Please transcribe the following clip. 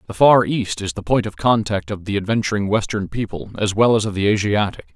The Far East is the point of contact of the adventuring Western people as well as of the Asiatic.